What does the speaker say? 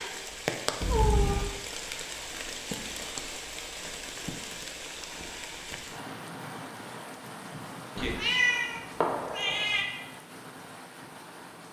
(no speech)